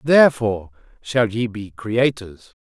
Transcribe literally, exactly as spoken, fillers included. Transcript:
Therefore shall ye be creators.